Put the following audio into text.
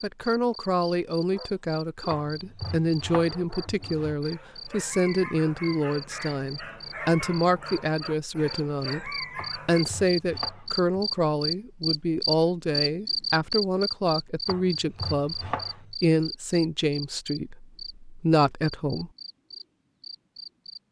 But Colonel Crawley only took out a card and enjoyed him particularly to send it in to Lord Steyne, and to mark the address written on it, and say that Colonel Crawley would be all day after 1 o'clock at the Regent Club in St. James Street, not at home.